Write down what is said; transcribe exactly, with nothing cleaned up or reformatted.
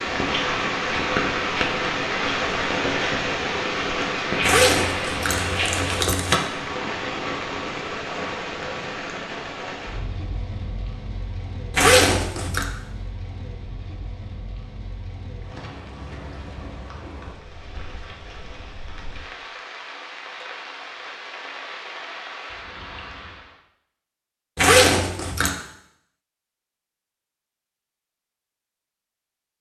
(no speech)